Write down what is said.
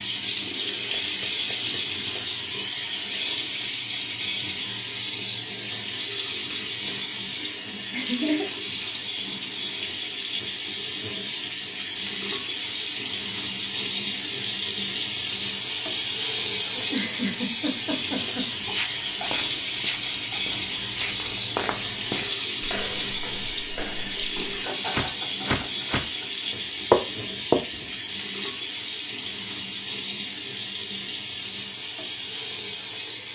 (no speech)